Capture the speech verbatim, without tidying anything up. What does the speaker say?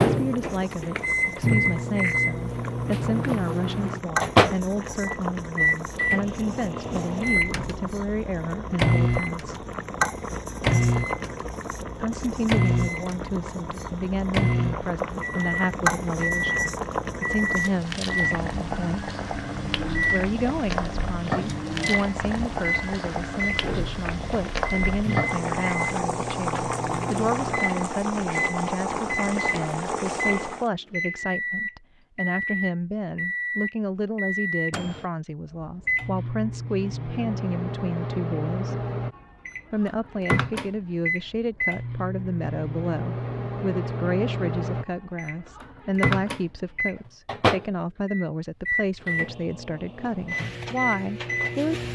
clear dislike of it, excuse my saying so, that simply our rushing swamp, an old circling of winds, and I'm convinced that a U is a temporary error in all points. Constantine began to warm to his senses and began making the present in the half-witted Meliosha. It seemed to him that it was all on point. "Where are you going?" asked Pronsi, who on seeing the person was over some expedition on foot, and beginning to clamber down out of the chair. The door was thrown suddenly open, and Jasper plunged in, his face flushed with excitement, and after him Ben, looking a little as he did when Phronsie was lost, while Prince squeezed panting in between the two boys. From the upland he could get a view of the shaded cut part of the meadow below, with its grayish ridges of cut grass, and the black heaps of coats, taken off by the mowers at the place from which they had started cutting. Why, there was